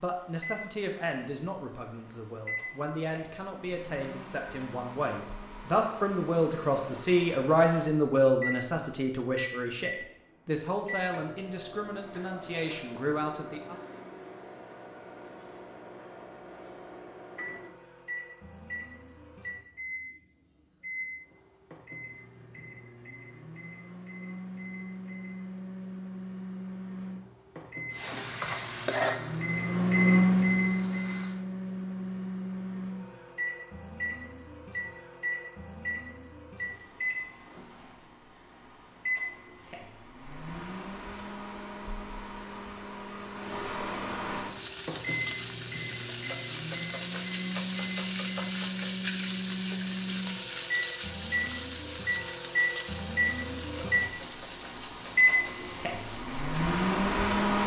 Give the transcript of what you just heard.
But necessity of end is not repugnant to the will, when the end cannot be attained except in one way. Thus, from the will to cross the sea arises in the will the necessity to wish for a ship. This wholesale and indiscriminate denunciation grew out of the